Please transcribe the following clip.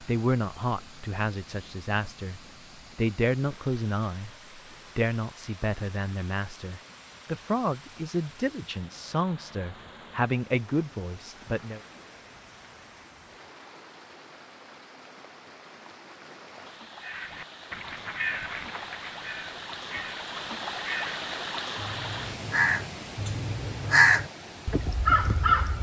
They were not hot to hazard such disaster. They dared not close an eye, dared not see better than their master. The frog is a diligent songster, having a good voice, but no